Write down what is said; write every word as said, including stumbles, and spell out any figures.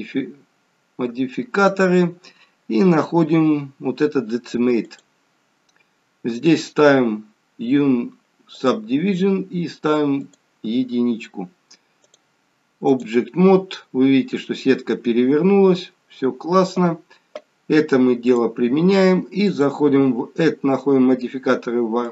модификаторы и находим вот этот decimate. Здесь ставим un subdivision и ставим единичку. Object mode. Вы видите, что сетка перевернулась. Все классно. Это мы дело применяем и заходим в Add, находим модификаторы в